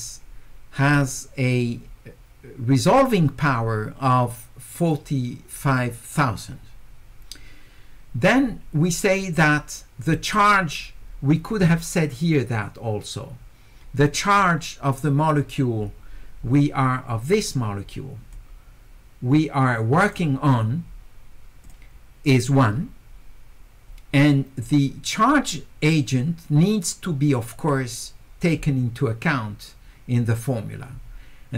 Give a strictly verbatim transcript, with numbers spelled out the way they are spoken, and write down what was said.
has a resolving power of forty-five thousand. Then we say that the charge, we could have said here that also, the charge of the molecule we are, of this molecule, we are working on is one, and the charge agent needs to be, of course, taken into account in the formula.